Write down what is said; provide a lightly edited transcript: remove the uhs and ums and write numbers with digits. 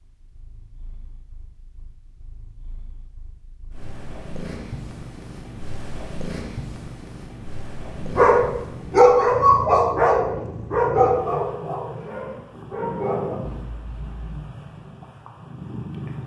(no speech)